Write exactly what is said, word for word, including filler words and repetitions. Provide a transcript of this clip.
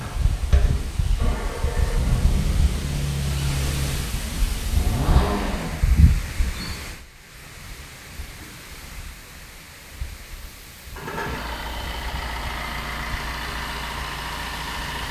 (no speech)